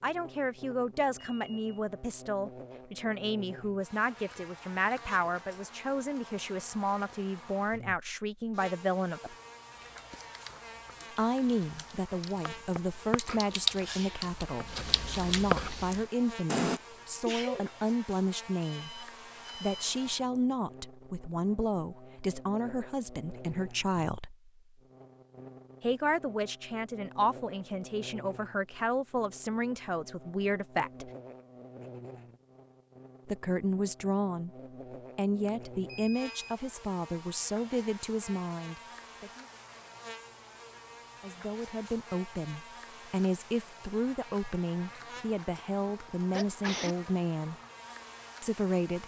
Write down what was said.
I don't care if Hugo does come at me with a pistol, returned Amy, who was not gifted with dramatic power, but was chosen because she was small enough to be borne out shrieking by the villain of the... I mean that the wife of the first magistrate in the capital shall not, by her infamy, soil an unblemished name, that she shall not, with one blow, dishonor her husband and her child. Hagar the witch chanted an awful incantation over her kettle full of simmering toads with weird effect. The curtain was drawn, and yet the image of his father was so vivid to his mind that as though it had been open, and as if through the opening he had beheld the menacing old man, vociferated